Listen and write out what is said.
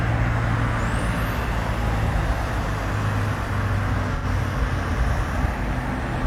(no speech)